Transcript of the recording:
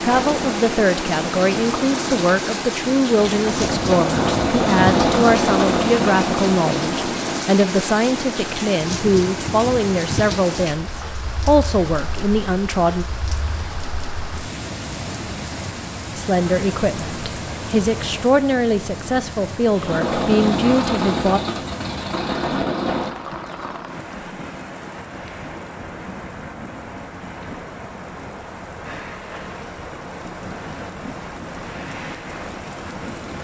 Travel of the third category includes the work of the true wilderness explorers who add to our sum of geographical knowledge, and of the scientific men who, following their several bents, also work in the untrodden slender equipment, his extraordinarily successful field work being due to his